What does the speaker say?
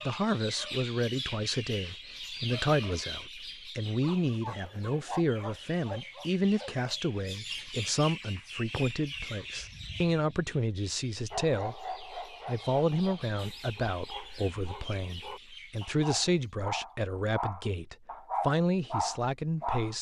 The harvest was ready twice a day, and the tide was out, and we need have no fear of a famine, even if cast away in some unfrequented place. Taking an opportunity to seize his tail, I followed him about over the plain, and through the sagebrush at a rapid gait. Finally, he slackened pace